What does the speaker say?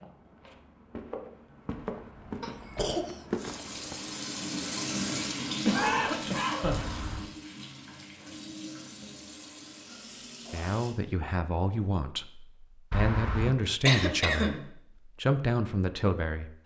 Now that you have all you want, and that we understand each other, jump down from the tilbury